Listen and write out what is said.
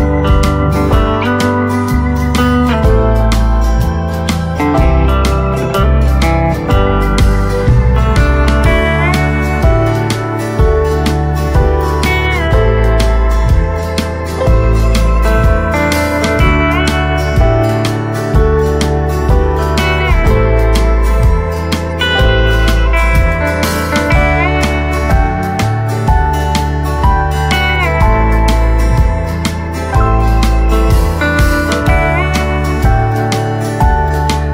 (no speech)